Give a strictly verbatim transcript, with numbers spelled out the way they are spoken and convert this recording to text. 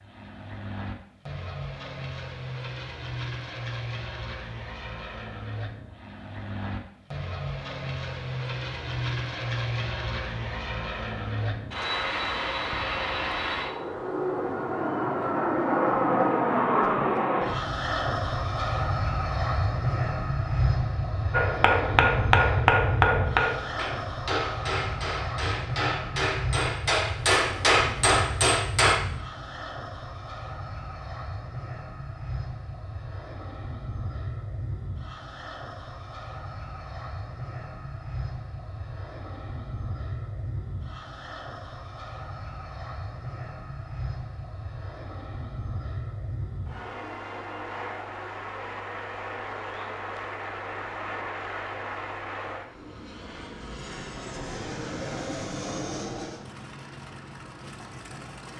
(no speech)